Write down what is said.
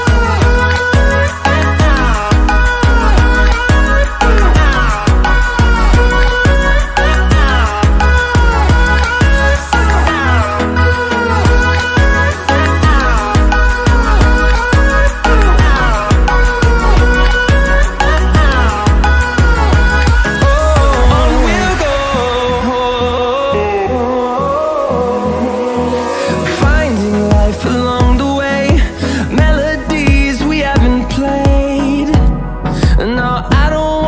(no speech)